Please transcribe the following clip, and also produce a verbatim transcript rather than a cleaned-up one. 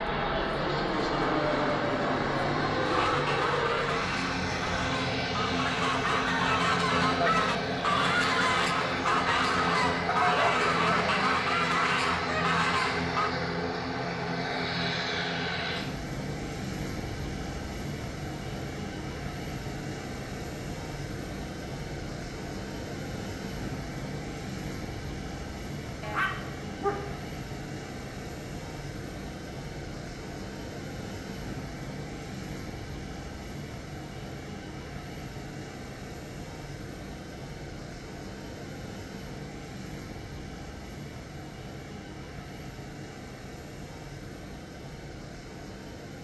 (no speech)